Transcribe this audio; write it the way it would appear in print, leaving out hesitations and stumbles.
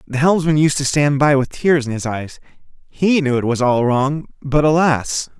The helmsman used to stand by with tears in his eyes. He knew it was all wrong, but alas,